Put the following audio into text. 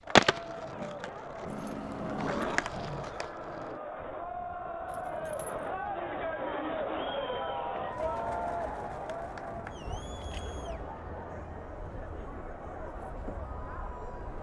(no speech)